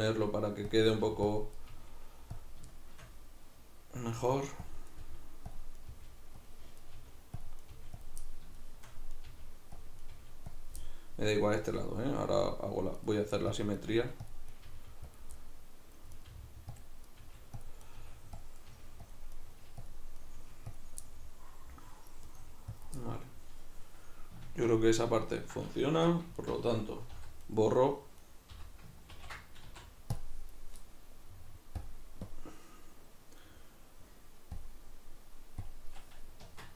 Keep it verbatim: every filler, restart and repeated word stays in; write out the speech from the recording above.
ponerlo para que quede un poco mejor. Me da igual este lado, ¿eh? Ahora hago la, voy a hacer la simetría. Vale. Yo creo que esa parte funciona, por lo tanto, borro.